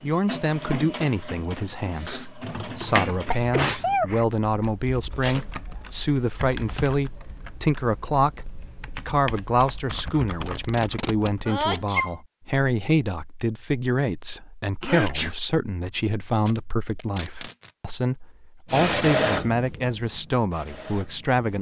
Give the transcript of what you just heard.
Bjornstam could do anything with his hands. Solder a pan, weld an automobile spring, soothe a frightened filly, tinker a clock, carve a Gloucester schooner which magically went into a bottle. Harry Haydock did figure-8s, and Carol was certain that she had found the perfect life. All save asthmatic Ezra Stowbody, who extravagantly